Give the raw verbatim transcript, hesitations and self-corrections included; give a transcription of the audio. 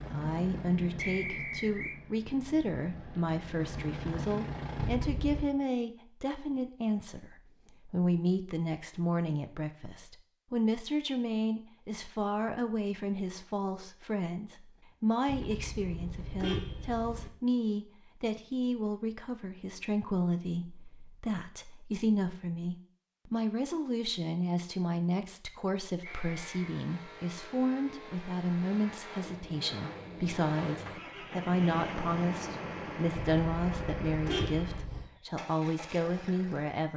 I undertake to reconsider my first refusal and to give him a definite answer when we meet the next morning at breakfast. When Mister Germain is far away from his false friends, my experience of him tells me that he will recover his tranquility. That is enough for me. My resolution as to my next course of proceeding is formed without a moment's hesitation. Besides, have I not promised Miss Dunross that Mary's gift shall always go with me wherever